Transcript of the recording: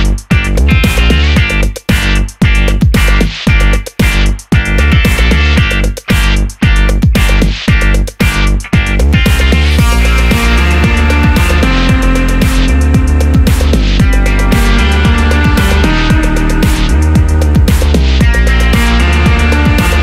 (no speech)